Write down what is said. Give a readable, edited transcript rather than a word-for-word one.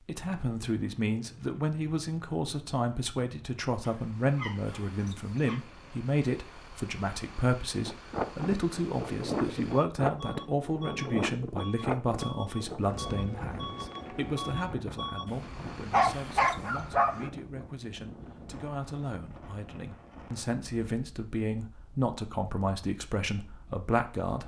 It happened through these means that when he was in course of time persuaded to trot up and rend the murderer limb from limb, he made it, for dramatic purposes, a little too obvious that he worked out that awful retribution by licking butter off his blood-stained hands. It was the habit of the animal, when his services were not an immediate requisition, to go out alone, idling, and since he evinced of being, not to compromise the expression, a blackguard,